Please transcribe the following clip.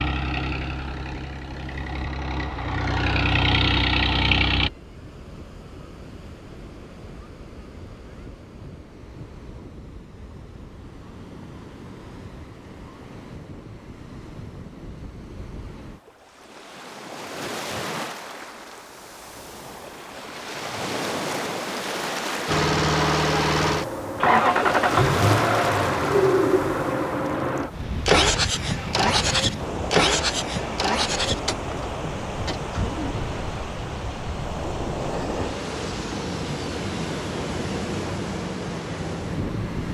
(no speech)